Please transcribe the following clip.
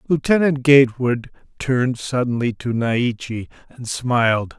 Lieutenant Gatewood turned suddenly to Naichi and smiled.